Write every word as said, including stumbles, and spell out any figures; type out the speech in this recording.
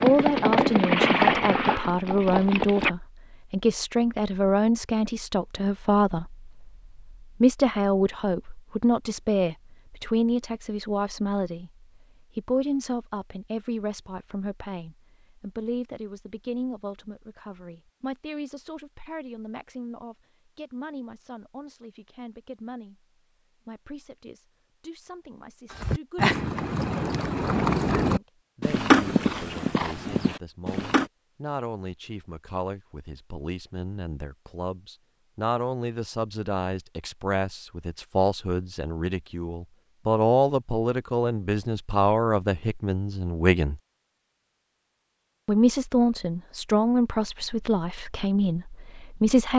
All that afternoon she had to act the part of a Roman daughter, and give strength out of her own scanty stock to her father. Mister Hale would hope, would not despair, between the attacks of his wife's malady. He buoyed himself up in every respite from her pain, and believed that it was the beginning of ultimate recovery. "My theory is a sort of parody on the maxim of 'Get money, my son, honestly if you can, but get money.' My precept is, 'Do something, my sister, do good.'" They were places at this moment. Not only Chief McCulloch with his policemen and their clubs, not only the subsidized Express with its falsehoods and ridicule, but all the political and business power of the Hickmans and Wiggin. When Missus Thornton, strong and prosperous with life, came in, Missus